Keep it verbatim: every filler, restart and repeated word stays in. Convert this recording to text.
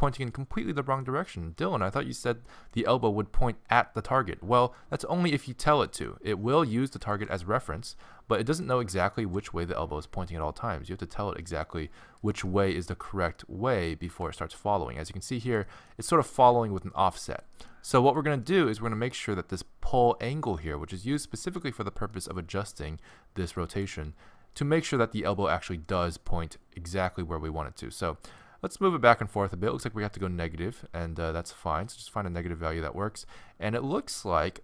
pointing in completely the wrong direction. Dylan, I thought you said the elbow would point at the target. Well, that's only if you tell it to. It will use the target as reference, but it doesn't know exactly which way the elbow is pointing at all times. You have to tell it exactly which way is the correct way before it starts following. As you can see here, it's sort of following with an offset. So what we're going to do is we're going to make sure that this pull angle here, which is used specifically for the purpose of adjusting this rotation, to make sure that the elbow actually does point exactly where we want it to. So let's move it back and forth a bit. It looks like we have to go negative, and uh, that's fine. So just find a negative value that works. And it looks like